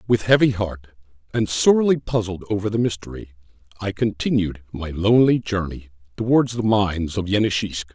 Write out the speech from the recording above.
With heavy heart and sorely puzzled over the mystery, I continued my lonely journey towards the mines of Yeniseisk.